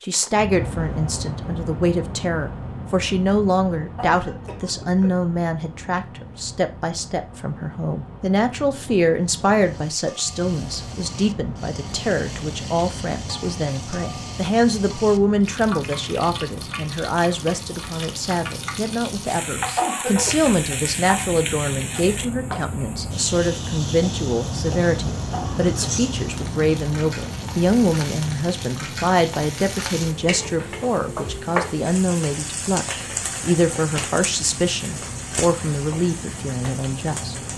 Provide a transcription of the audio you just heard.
She staggered for an instant under the weight of terror, for she no longer doubted that this unknown man had tracked her step by step from her home. The natural fear inspired by such stillness was deepened by the terror to which all France was then a prey. The hands of the poor woman trembled as she offered it, and her eyes rested upon it sadly, yet not with avarice. Concealment of this natural adornment gave to her countenance a sort of conventual severity, but its features were grave and noble. The young woman and her husband replied by a deprecating gesture of horror which caused the unknown lady to blush, either for her harsh suspicion or from the relief of feeling it unjust.